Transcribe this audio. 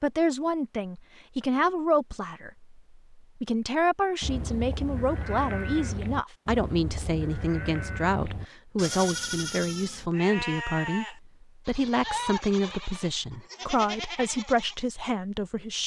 But there's one thing. He can have a rope ladder. We can tear up our sheets and make him a rope ladder easy enough. I don't mean to say anything against Drought, who has always been a very useful man to your party, but he lacks something of the position. Cried as he brushed his hand over his